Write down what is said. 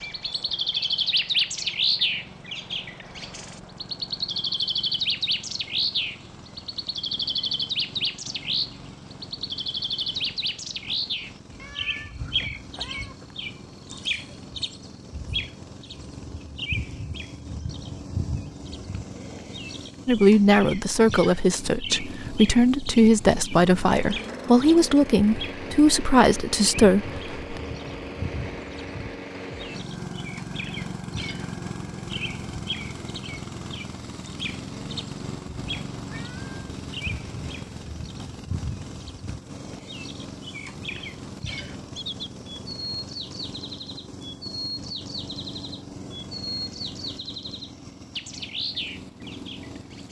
Blue narrowed the circle of his search, returned to his desk by the fire. While he was looking, too surprised to stir,